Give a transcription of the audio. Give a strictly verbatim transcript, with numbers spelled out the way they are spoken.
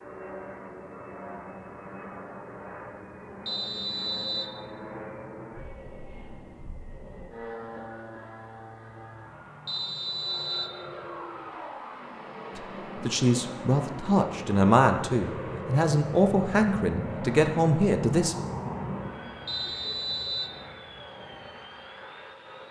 That she's rather touched in her mind, too, and has an awful hankering to get home here to this